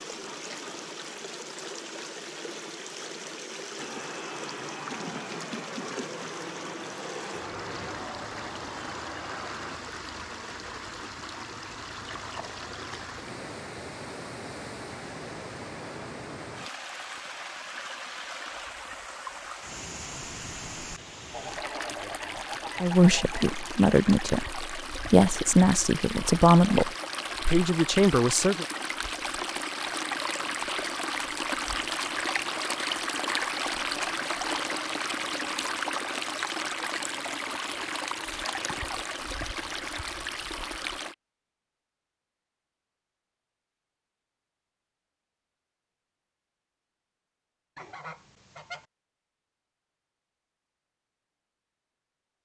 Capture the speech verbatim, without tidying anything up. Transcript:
I worship you, muttered Mitya. Yes, it's nasty here, it's abominable. Page of the chamber was certain.